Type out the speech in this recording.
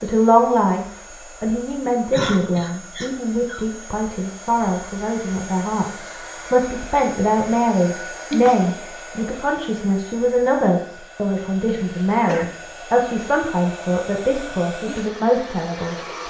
but a long life, and he knew men dignity and, even with deep biting sorrow corroding at their hearts, must be spent without Mary, nay, with the consciousness she was another's, though her condition to Mary, else she sometimes thought that this course would be the most terrible.